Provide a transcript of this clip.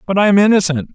But I am innocent.